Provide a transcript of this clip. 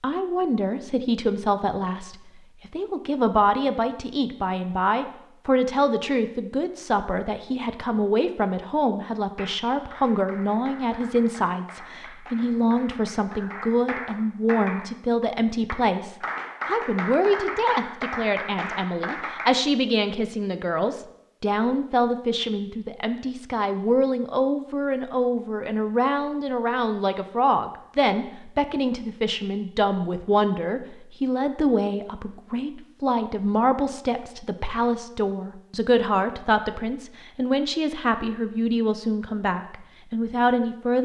"I wonder," said he to himself at last, "if they will give a body a bite to eat by and by." For to tell the truth, the good supper that he had come away from at home had left a sharp hunger gnawing at his insides, and he longed for something good and warm to fill the empty place. "I've been worried to death," declared Aunt Emily, as she began kissing the girls. Down fell the fisherman through the empty sky, whirling over and over and around like a frog. Then, beckoning to the fisherman, dumb with wonder, he led the way up a great flight of marble steps to the palace door. "It's a good heart," thought the prince, "and when she is happy her beauty will soon come back." And without any further